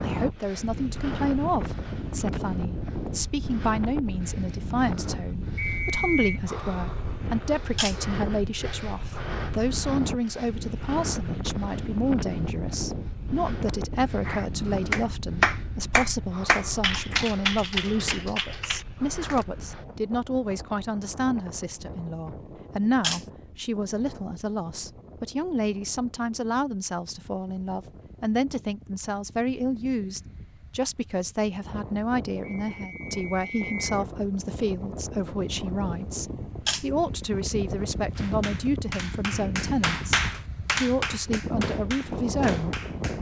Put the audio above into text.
"I hope there is nothing to complain of," said Fanny, speaking by no means in a defiant tone, but humbly as it were, and deprecating her ladyship's wrath. Those saunterings over to the parsonage might be more dangerous. Not that it ever occurred to Lady Lufton as possible that her son should fall in love with Lucy Roberts. Mrs. Roberts did not always quite understand her sister-in-law, and now she was a little at a loss. But young ladies sometimes allow themselves to fall in love, and then to think themselves very ill-used, just because they have had no idea in their head where he himself owns the fields over which he rides. He ought to receive the respect and honour due to him from his own tenants. He ought to sleep under a roof of his own,